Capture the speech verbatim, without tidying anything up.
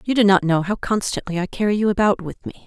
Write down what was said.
You do not know how constantly I carry you about with me.